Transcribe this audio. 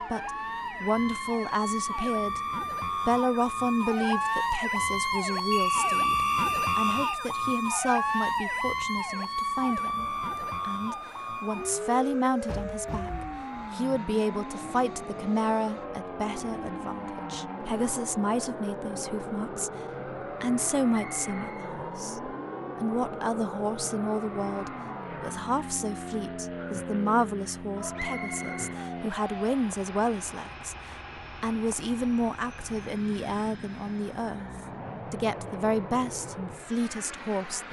But, wonderful as it appeared, Bellerophon believed that Pegasus was a real steed, and hoped that he himself might be fortunate enough to find him, and, once fairly mounted on his back, he would be able to fight the Chimera at better advantage. Pegasus might have made those hoof marks, and so might some other horse. And what other horse in all the world was half so fleet as the marvelous horse Pegasus, who had wings as well as legs, and was even more active in the air than on the earth? To get the very best and fleetest horse